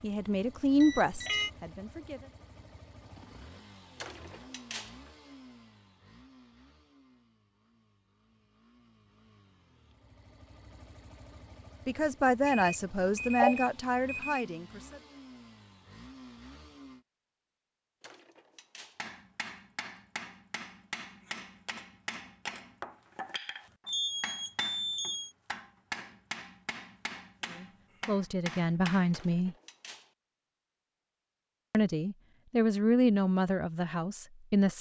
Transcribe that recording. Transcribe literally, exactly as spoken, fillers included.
He had made a clean breast, had been forgiven. Because by then, I suppose, the man got tired of hiding for such... Closed it again behind me. There was really no mother of the house in the